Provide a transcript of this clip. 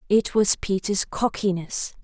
It was Peter's cockiness